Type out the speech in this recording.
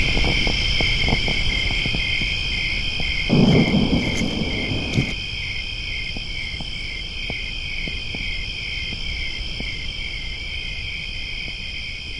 (no speech)